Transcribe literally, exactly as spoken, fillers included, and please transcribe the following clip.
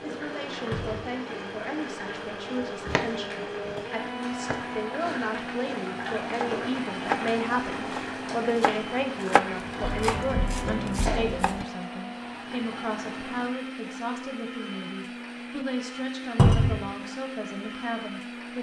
His relations will thank him for any such gratuitous attention. At least, they will not blame you for any evil that may happen, whether they thank you or not for any good. Until Satan or something came across a pallid, exhausted-looking lady who lay stretched on one of the long sofas in the cabin.